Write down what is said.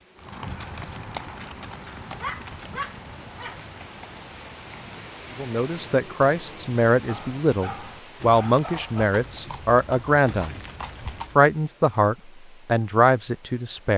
You will notice that Christ's merit is belittled, while monkish merits are aggrandized, frightens the heart, and drives it to despair.